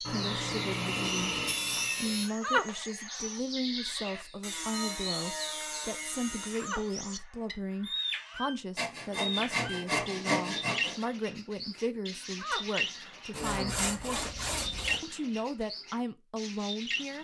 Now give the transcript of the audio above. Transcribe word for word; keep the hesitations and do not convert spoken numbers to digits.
Ada shivered visibly. Margaret was just delivering herself of a final blow that sent the great bully off blubbering. Conscious that there must be a school law, Margaret went vigorously to work to find and enforce it. Don't you know that I'm alone here?